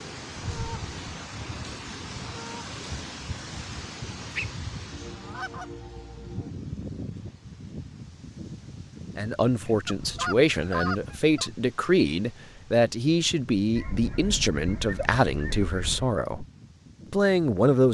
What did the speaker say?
An unfortunate situation, and fate decreed that he should be the instrument of adding to her sorrow, playing one of those